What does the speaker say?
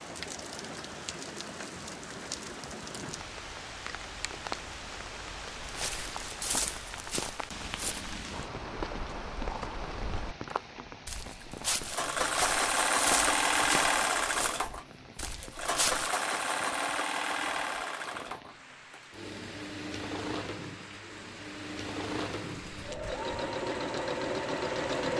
(no speech)